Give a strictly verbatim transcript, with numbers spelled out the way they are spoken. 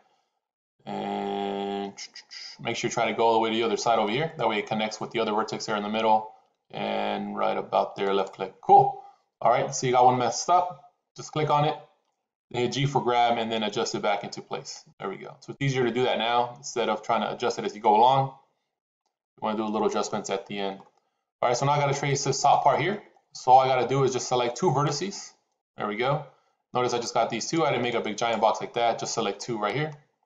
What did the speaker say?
And make sure you try to go all the way to the other side over here. That way it connects with the other vertex there in the middle. And right about there, left click. Cool. All right, so you got one messed up. Just click on it, then hit G for grab, and then adjust it back into place. There we go. So it's easier to do that now instead of trying to adjust it as you go along. You want to do a little adjustments at the end. All right, so now I got to trace this top part here. So all I got to do is just select two vertices. There we go. Notice I just got these two. I didn't make a big giant box like that. Just select two right here.